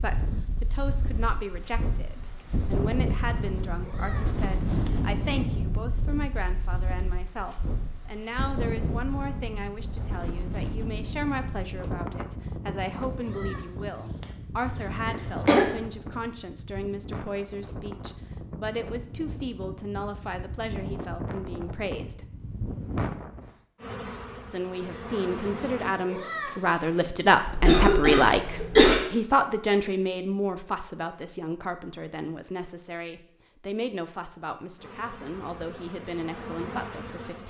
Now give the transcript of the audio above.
But the toast could not be rejected, and when it had been drunk, Arthur said, "I thank you, both for my grandfather and myself. And now there is one more thing I wish to tell you, that you may share my pleasure about it, as I hope and believe you will." Arthur had felt a twinge of conscience during Mr. Poyser's speech, but it was too feeble to nullify the pleasure he felt in being praised. And we have seen considered Adam rather lifted up and peppery like. He thought the gentry made more fuss about this young carpenter than was necessary. They made no fuss about Mr. Casson, although he had been an excellent butler for 15